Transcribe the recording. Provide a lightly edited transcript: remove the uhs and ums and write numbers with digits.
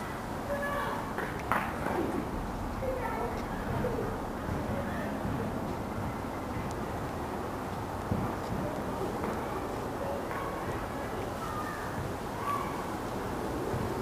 (no speech)